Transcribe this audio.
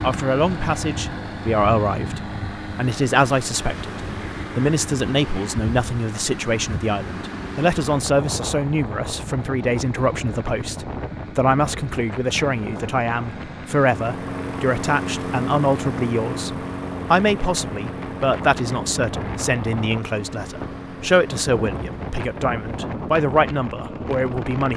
After a long passage, we are arrived, and it is as I suspected. The ministers at Naples know nothing of the situation of the island. The letters on service are so numerous from 3 days' interruption of the post, that I must conclude with assuring you that I am, forever, your attached and unalterably yours. I may possibly, but that is not certain, send in the enclosed letter. Show it to Sir William, pick up Diamond, by the right number, or it will be money